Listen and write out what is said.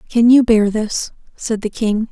"Can you bear this?" said the king.